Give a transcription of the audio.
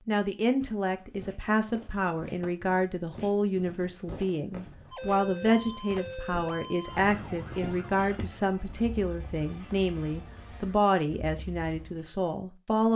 Now the intellect is a passive power in regard to the whole universal being; while the vegetative power is active in regard to some particular thing, namely, the body as united to the soul.